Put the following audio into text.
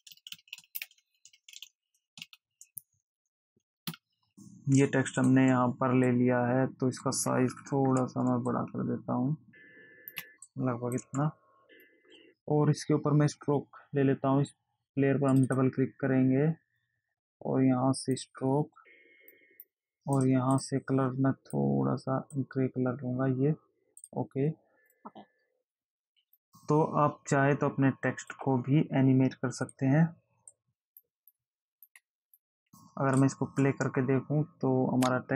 ये टेक्स्ट हमने यहाँ पर ले लिया है, तो इसका साइज थोड़ा सा मैं बड़ा कर देता हूँ, लगभग इतना। और इसके ऊपर मैं स्ट्रोक ले लेता हूँ। इस प्लेयर पर हम डबल क्लिक करेंगे और यहाँ से स्ट्रोक, और यहाँ से कलर मैं थोड़ा सा ग्रे कलर लूँगा ये। ओके। तो आप चाहे तो अपने टेक्स्ट को भी एनिमेट कर सकते हैं। अगर मैं इसको प्ले करके देखूं तो हमारा